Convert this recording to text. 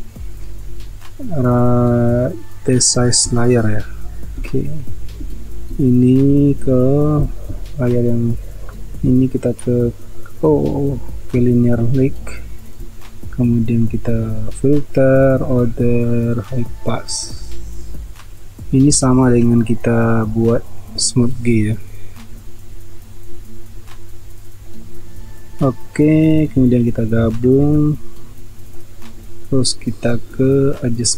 T-size layar ya. Oke, ini ke layar yang ini, kita ke linear link, kemudian kita filter order high pass. Ini sama dengan kita buat smooth G ya. Oke, kemudian kita gabung, terus kita ke adjust